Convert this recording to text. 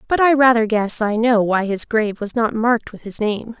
but I rather guess I know why his grave was not marked with his name.